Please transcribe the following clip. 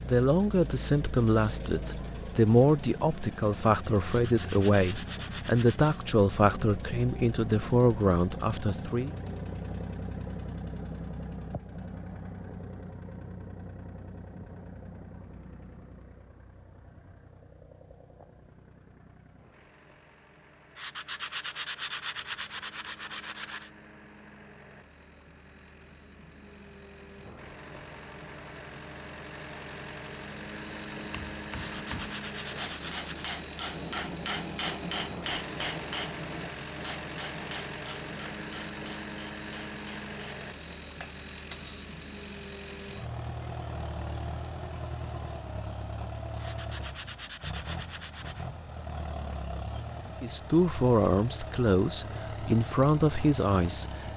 The longer the symptom lasted, the more the optical factor faded away, and the tactual factor came into the foreground after 3. His 2 forearms close in front of his eyes